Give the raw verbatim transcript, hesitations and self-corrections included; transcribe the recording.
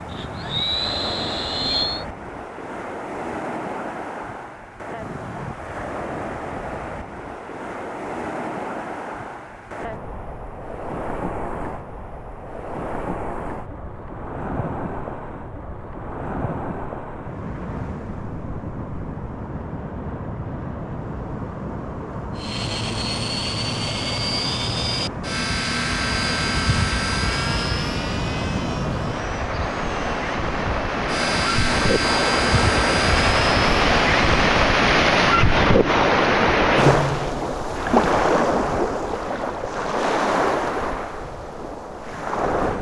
(no speech)